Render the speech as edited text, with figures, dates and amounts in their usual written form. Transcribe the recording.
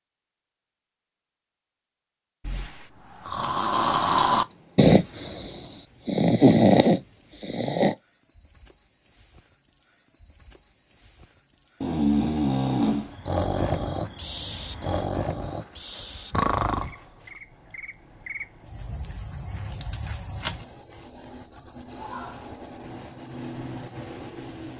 (no speech)